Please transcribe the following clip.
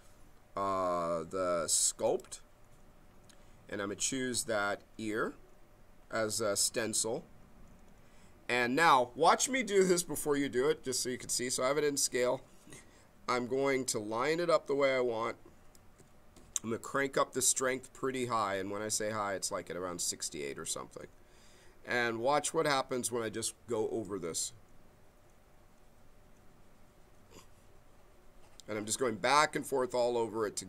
the sculpt, and I'm going to choose that ear as a stencil. And now watch me do this before you do it, just so you can see. So I have it in scale. I'm going to line it up the way I want. I'm going to crank up the strength pretty high, and when I say high, it's like at around 68 or something. And watch what happens when I just go over this. And I'm just going back and forth all over it to